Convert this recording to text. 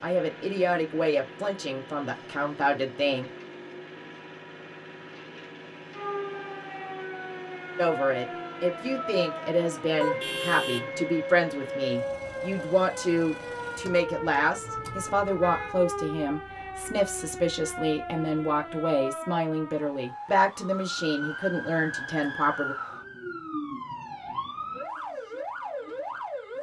I have an idiotic way of flinching from that confounded thing. Over it. If you think it has been happy to be friends with me, you'd want to make it last. His father walked close to him, sniffed suspiciously, and then walked away, smiling bitterly. Back to the machine, he couldn't learn to tend properly.